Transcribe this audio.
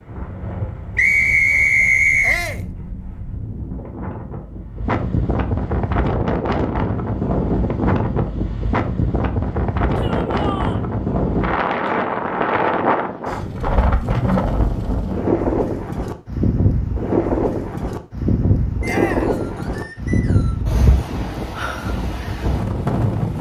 (no speech)